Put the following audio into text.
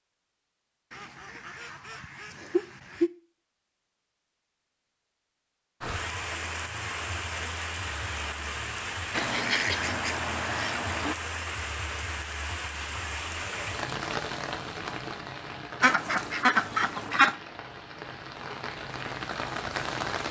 (no speech)